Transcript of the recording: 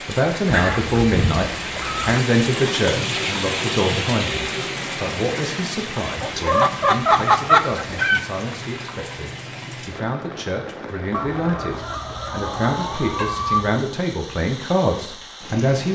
About an hour before midnight, Hans entered the church and locked the door behind him. But what was his surprise when, in place of the darkness and silence he expected, he found the church brilliantly lighted, and a crowd of people sitting round a table playing cards. And as he